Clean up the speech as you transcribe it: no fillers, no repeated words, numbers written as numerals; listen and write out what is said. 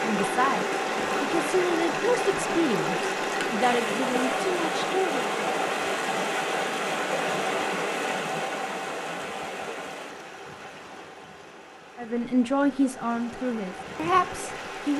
And besides, he considered it most expedient without exhibiting too much overflow. I've been enjoying his arm through this. Perhaps he